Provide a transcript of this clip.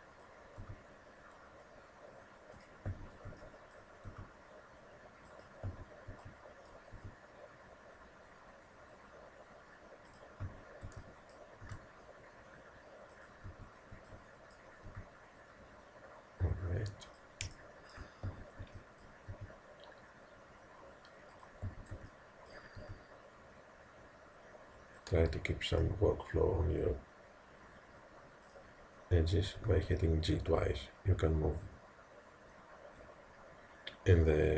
Try to keep some workflow on your edges by hitting G twice. You can move in the